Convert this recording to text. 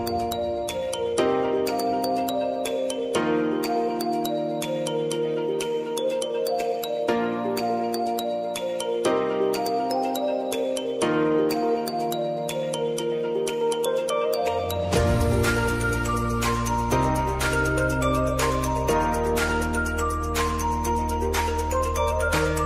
(no speech)